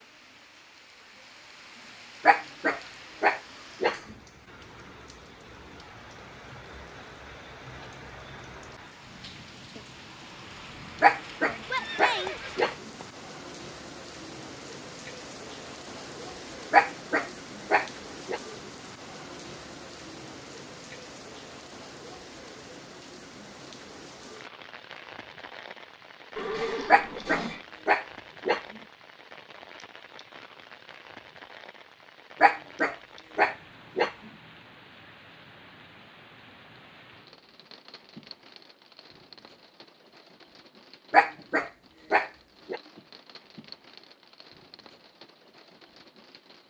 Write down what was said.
(no speech)